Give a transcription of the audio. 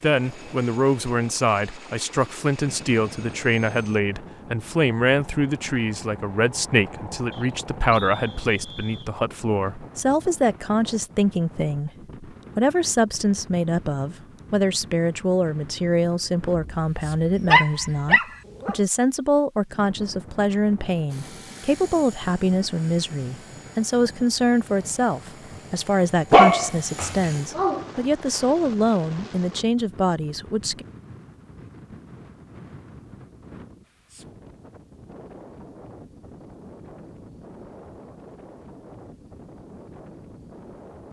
Then, when the rogues were inside, I struck flint and steel to the train I had laid, and flame ran through the trees like a red snake until it reached the powder I had placed beneath the hut floor. Self is that conscious thinking thing. Whatever substance made up of, whether spiritual or material, simple or compounded, it matters not, which is sensible or conscious of pleasure and pain, capable of happiness or misery, and so is concerned for itself, as far as that consciousness extends, but yet the soul alone, in the change of bodies, would